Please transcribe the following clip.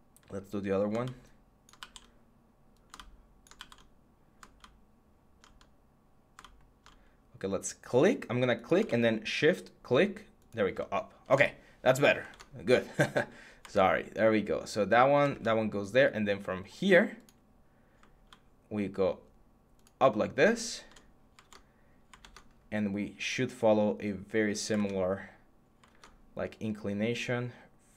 Let's do the other one. Okay, let's click. I'm gonna click and then shift, click. There we go, up. Okay, that's better. Good. Sorry, there we go. So that one goes there, and then from here we go up like this, and we should follow a very similar like inclination